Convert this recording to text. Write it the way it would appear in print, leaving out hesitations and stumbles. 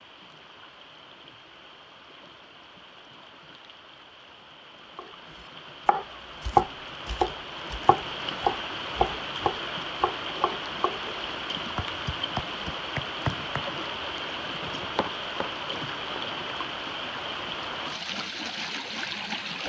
(no speech)